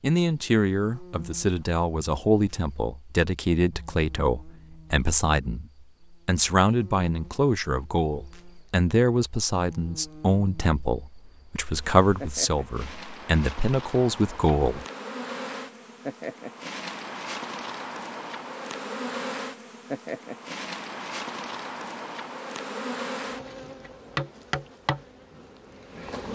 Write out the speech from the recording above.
In the interior of the citadel was a holy temple dedicated to Cleito and Poseidon, and surrounded by an enclosure of gold. And there was Poseidon's own temple, which was covered with silver, and the pinnacles with gold.